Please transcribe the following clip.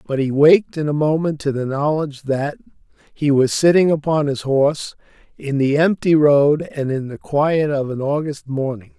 But he waked in a moment to the knowledge that he was sitting upon his horse in the empty road and in the quiet of an August morning.